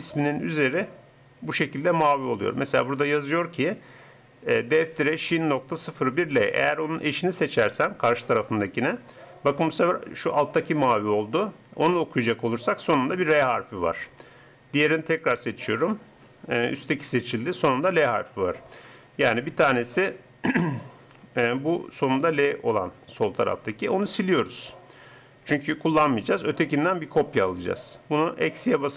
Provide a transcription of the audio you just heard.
isminin üzeri bu şekilde mavi oluyor. Mesela burada yazıyor ki def-shin.01l. Eğer onun eşini seçersem karşı tarafındakine, bakın bu sefer şu alttaki mavi oldu. Onu okuyacak olursak sonunda bir R harfi var. Diğerini tekrar seçiyorum. Üstteki seçildi. Sonunda L harfi var. Yani bir tanesi bu sonunda L olan sol taraftaki. Onu siliyoruz. Çünkü kullanmayacağız. Ötekinden bir kopya alacağız. Bunu eksiye basarak